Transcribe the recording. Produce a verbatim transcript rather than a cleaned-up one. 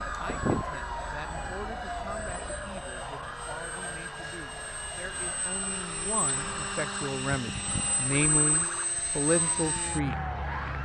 I contend that in order to combat the evils which equality may produce, there is only one effectual remedy, namely political freedom.